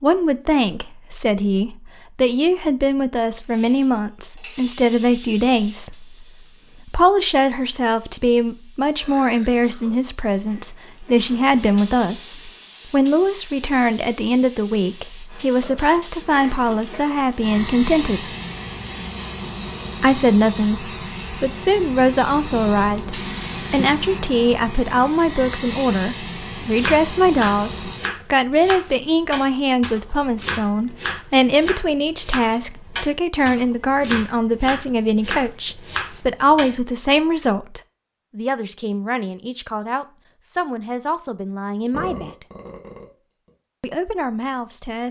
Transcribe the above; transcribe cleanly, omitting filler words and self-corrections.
"One would think," said he, "that you had been with us for many months, instead of a few days." Paula showed herself to be much more embarrassed in his presence than she had been with us. When Louis returned at the end of the week, he was surprised to find Paula so happy and contented. I said nothing, but soon Rosa also arrived, and after tea I put all my books in order, redressed my dolls, got rid of the ink on my hands with pumice stone, and in between each task took a turn in the garden on the passing of any coach, but always with the same result. The others came running and each called out, "Someone has also been lying in my bed." We opened our mouths to